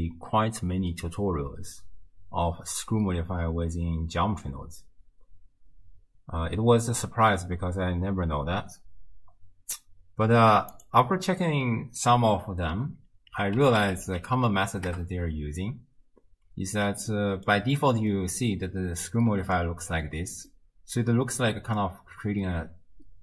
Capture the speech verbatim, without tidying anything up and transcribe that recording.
quite many tutorials of screw modifier within geometry nodes. Uh, it was a surprise because I never know that. But uh, after checking some of them, I realized the common method that they are using is that uh, by default you see that the screw modifier looks like this. So it looks like kind of creating a